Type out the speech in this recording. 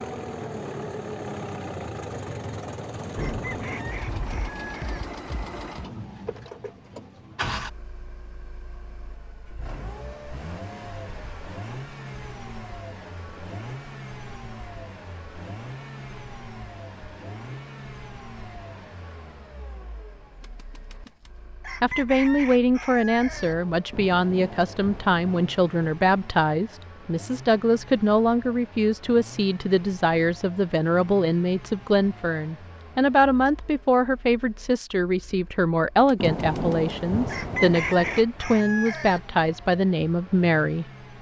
After vainly waiting for an answer, much beyond the accustomed time when children are baptized, Mrs. Douglas could no longer refuse to accede to the desires of the venerable inmates of Glenfern, and about a month before her favored sister received her more elegant appellations, the neglected twin was baptized by the name of Mary.